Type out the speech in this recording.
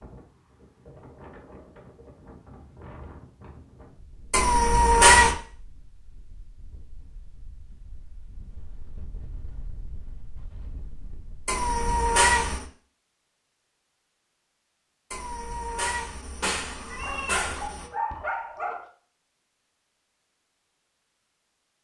(no speech)